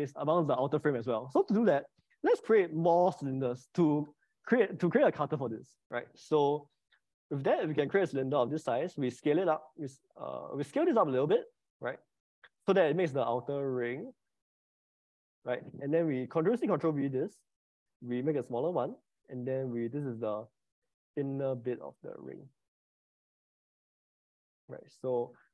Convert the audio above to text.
among the outer frame as well. So to do that, let's create more cylinders to create a cutter for this, right? So with that, we can create a cylinder of this size. We scale it up. We scale this up a little bit, right? So that it makes the outer ring, right? And then we Ctrl-C, Ctrl-V this. We make a smaller one, and then this is the inner bit of the ring, right? So